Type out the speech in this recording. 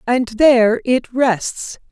and there it rests.